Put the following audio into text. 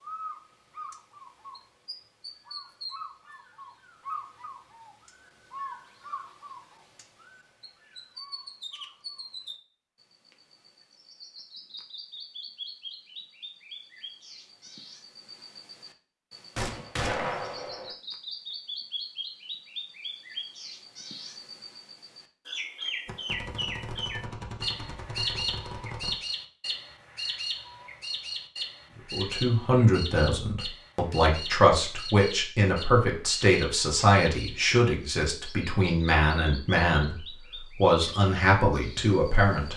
Or 200,000, like trust which, in a perfect state of society, should exist between man and man, was unhappily too apparent.